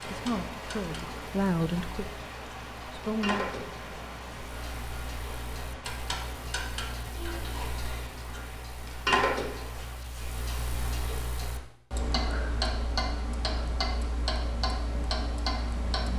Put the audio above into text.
His heart throbbed, loud and quick, strong like